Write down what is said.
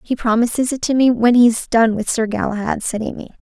He promises it to me when he's done with Sir Galahad, said Amy.